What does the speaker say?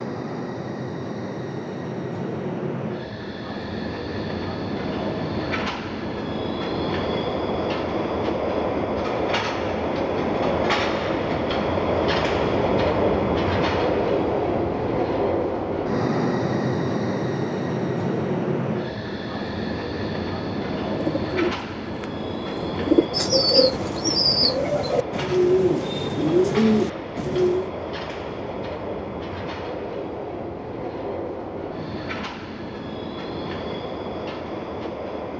(no speech)